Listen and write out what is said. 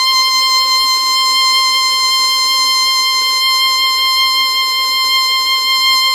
(no speech)